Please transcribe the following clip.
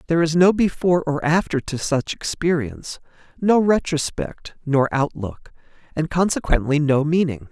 There is no before or after to such experience, no retrospect nor outlook, and consequently no meaning.